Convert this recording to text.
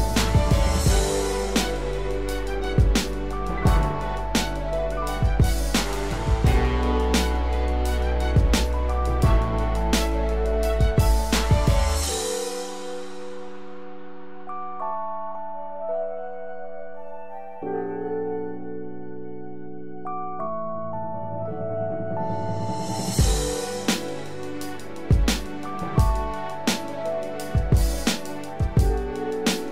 (no speech)